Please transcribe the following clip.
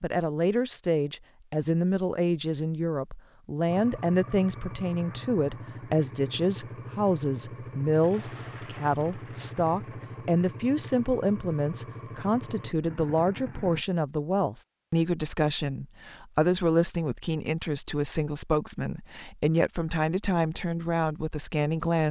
But at a later stage, as in the Middle Ages in Europe, land and the things pertaining to it, as ditches, houses, mills, cattle, stock, and the few simple implements, constituted the larger portion of the wealth. An eager discussion. Others were listening with keen interest to a single spokesman, and yet from time to time turned round with a scanning glance